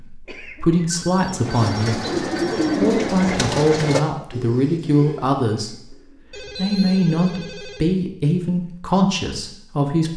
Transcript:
putting slights upon you, or trying to hold you up to the ridicule of others, they may not be even conscious of his